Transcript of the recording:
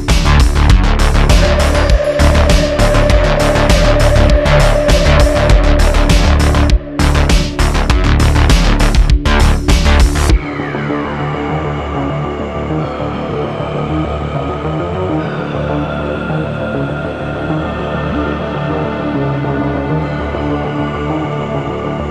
(no speech)